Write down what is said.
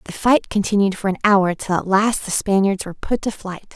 The fight continued for an hour till at last the Spaniards were put to flight.